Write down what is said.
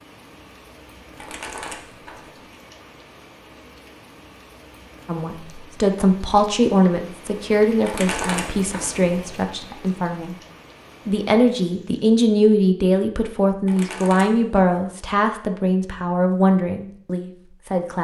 Somewhat stood some paltry ornaments secured in their place on a piece of string stretched in front of him. The energy, the ingenuity daily put forth in these grimy burrows tasked the brain's power of wondering, said Cloud.